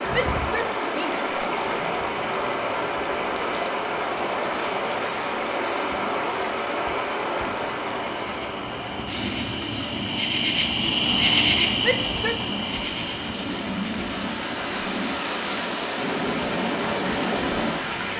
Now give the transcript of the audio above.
Mr. Peace.